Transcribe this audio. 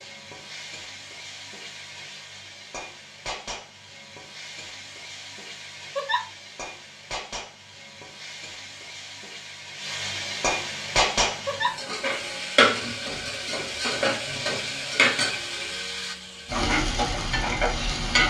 (no speech)